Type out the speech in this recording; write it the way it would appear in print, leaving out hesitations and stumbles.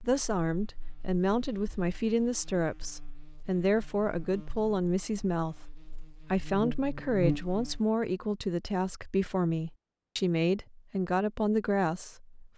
Thus armed, and mounted with my feet in the stirrups, and therefore a good pull on Missy's mouth, I found my courage once more equal to the task before me. She made, and got upon the grass,